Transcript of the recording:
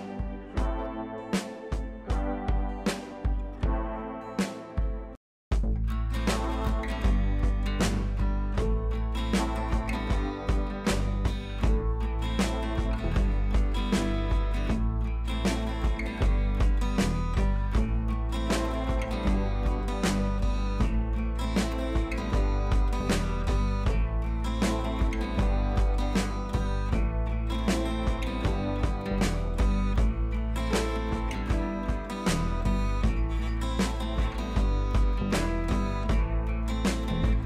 (no speech)